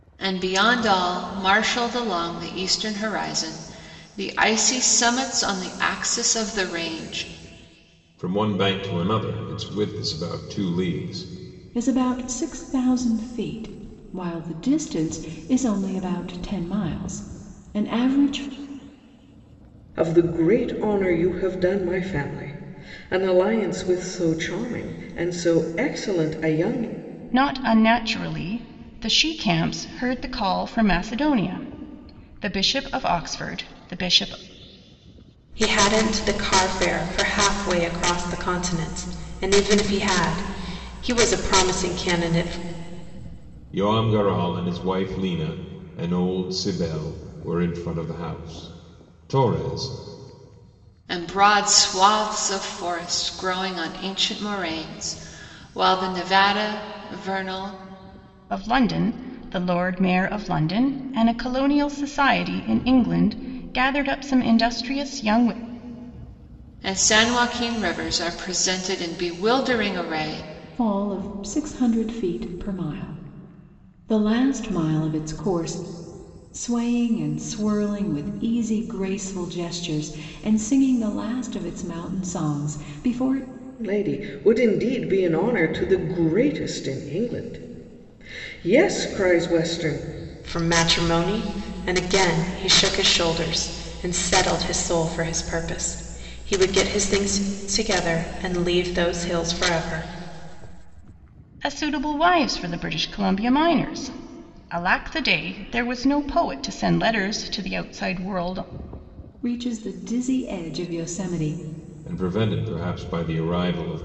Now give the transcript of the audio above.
And beyond all, marshaled along the eastern horizon, the icy summits on the axis of the range. From one bank to another its width is about 2 leagues. Is about 6,000 feet, while the distance is only about 10 miles. An average of the great honor you have done my family, an alliance with so charming and so excellent a young... Not unnaturally, the she-camps heard the call from Macedonia. The Bishop of Oxford, the Bishop... He hadn't the car fare for halfway across the continents, and even if he had, he was a promising candidate. Joam Garral and his wife Lena and old Cybele were in front of the house. Torres... And broad swaths of forest growing on ancient moraines, while the Nevada, Vernal... Of London, the Lord Mayor of London, and a colonial society in England gathered up some industrious young women. And San Joaquin rivers are presented in bewildering array. Fall of 600 feet per mile. The last mile of its course, swaying and swirling with easy, graceful gestures, and singing the last of its mountain songs before it... Lady, would indeed be an honor to the greatest in England. Yes, cries Western. For matrimony? And again he shook his shoulders and settled his soul for his purpose. He would get his things together and leave those hills forever. As suitable wives for the British Columbia miners. Alack the day, there was no poet to send letters to the outside world. Reaches the dizzy edge of Yosemite. And prevented perhaps by the arrival of